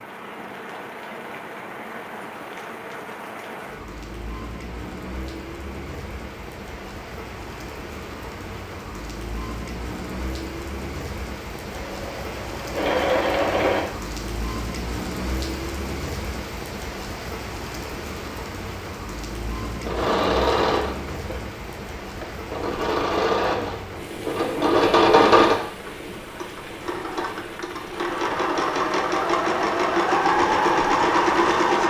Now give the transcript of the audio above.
(no speech)